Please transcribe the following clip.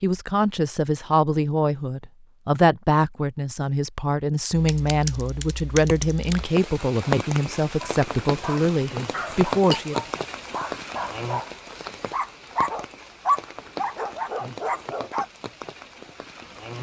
He was conscious of his hobbledehoyhood, of that backwardness on his part in assuming manhood which had rendered him incapable of making himself acceptable to Lily before she had...